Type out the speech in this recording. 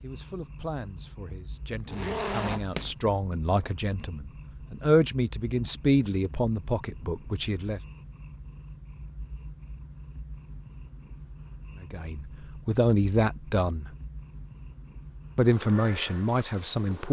He was full of plans for his gentleman's coming out strong and like a gentleman, and urged me to begin speedily upon the pocket-book which he had left again, with only that done. But information might have some importance.